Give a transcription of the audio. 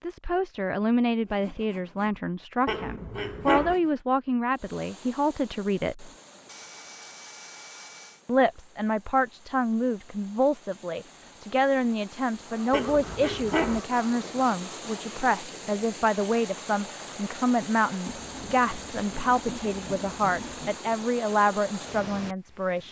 This poster, illuminated by the theater's lantern, struck him, for although he was walking rapidly, he halted to read it. Lips and my parched tongue moved convulsively together in the attempt, but no voice issued from the cavernous lungs, which, oppressed as if by the weight of some incumbent mountain, gasped and palpitated with the heart at every elaborate and struggling inspiration.